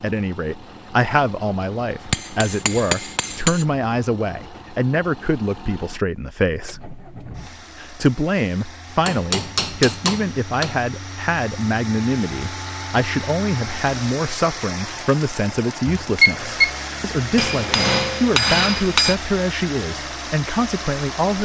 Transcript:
At any rate, I have all my life, as it were, turned my eyes away, and never could look people straight in the face. To blame, finally, because even if I had had magnanimity, I should only have had more suffering from the sense of its uselessness. Or dislike her, you are bound to accept her as she is, and consequently all her